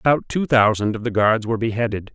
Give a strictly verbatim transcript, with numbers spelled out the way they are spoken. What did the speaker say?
About two thousand of the guards were beheaded.